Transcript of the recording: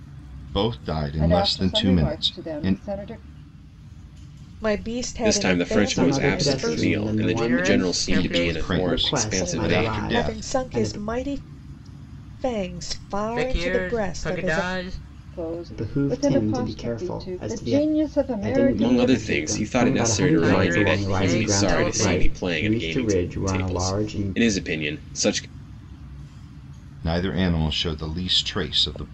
Both died in less than 2 minutes. My beast had this time the Frenchman was absent from the meal, and the general seemed to be in a more expansive vein. Having sunk his mighty fangs far into the breast of his... The hoof tending to be careful as to among other things, he thought it necessary to remind me that he would be sorry to see me playing at gaming tables. In his opinion, such... Neither animal showed the least trace of the